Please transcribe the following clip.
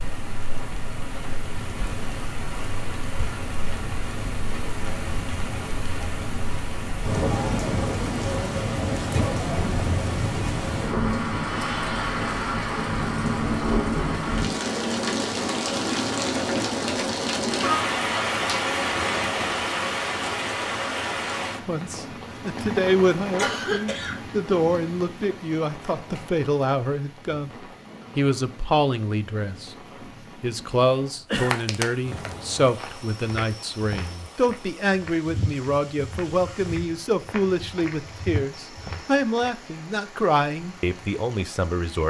Once, today when I opened the door and looked at you, I thought the fatal hour had come. He was appallingly dressed. His clothes, torn and dirty, soaked with the night's rain. Don't be angry with me, Rogya, for welcoming you so foolishly with tears. I am laughing, not crying. The only summer resort